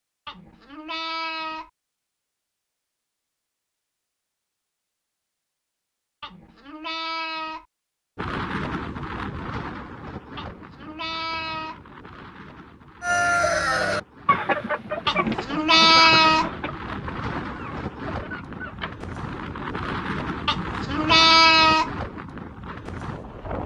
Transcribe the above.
(no speech)